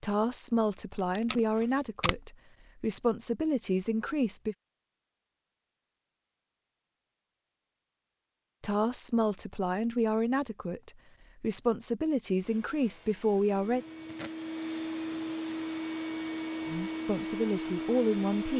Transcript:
Tasks multiply and we are inadequate. Responsibilities increase Tasks multiply and we are inadequate. Responsibilities increase before we are ready. Responsibility all in one piece.